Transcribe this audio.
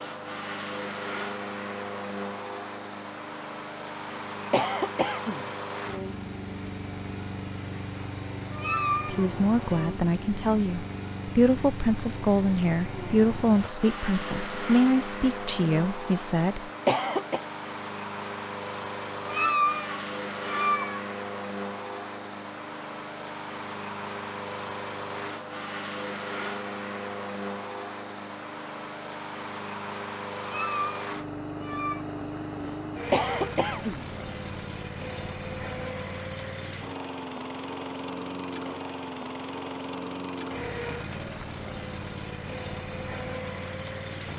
He was more glad than I can tell you. "Beautiful Princess Goldenhair, beautiful and sweet Princess, may I speak to you?" he said.